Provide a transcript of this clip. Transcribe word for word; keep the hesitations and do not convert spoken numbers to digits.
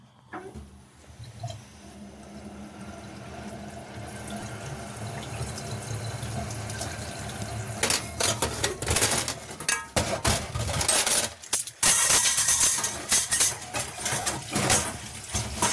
(no speech)